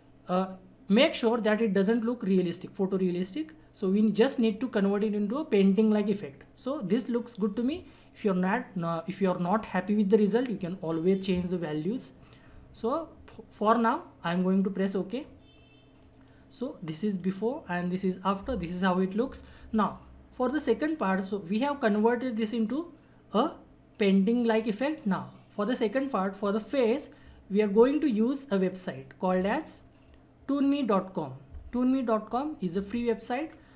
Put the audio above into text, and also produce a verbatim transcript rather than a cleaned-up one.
uh, make sure that it doesn't look realistic, photorealistic. So we just need to convert it into a painting like effect. So this looks good to me. If you're not uh, if you're not happy with the result, you can always change the values. So for now I'm going to press OK. So this is before and this is after. This is how it looks. Now for the second part, so we have converted this into a painting like effect. Now for the second part, for the face, we are going to use a website called as toon me dot com. toon me dot com is a free website.